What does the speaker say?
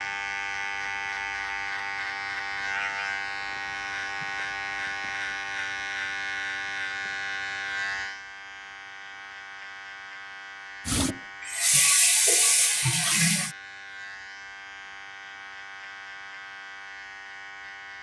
(no speech)